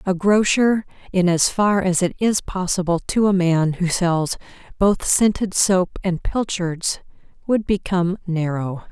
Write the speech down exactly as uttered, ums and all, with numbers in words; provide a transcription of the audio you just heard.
A grocer, in as far as it is possible to a man who sells both scented soap and pilchards, would become narrow.